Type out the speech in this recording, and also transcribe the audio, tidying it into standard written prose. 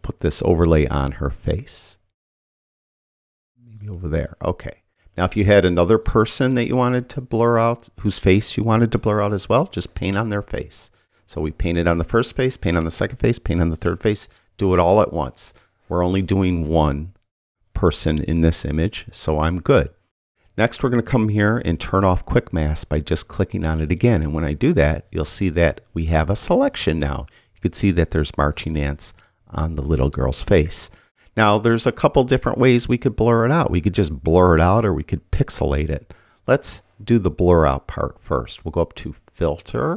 put this overlay on her face. Maybe over there. Okay. Now if you had another person that you wanted to blur out, whose face you wanted to blur out as well, just paint on their face. So we painted on the first face, paint on the second face, paint on the third face, do it all at once. We're only doing one person in this image, so I'm good. Next, we're going to come here and turn off Quick Mask by just clicking on it again. And when I do that, you'll see that we have a selection now. You can see that there's marching ants on the little girl's face. Now, there's a couple different ways we could blur it out. We could just blur it out, or we could pixelate it. Let's do the blur out part first. We'll go up to Filter,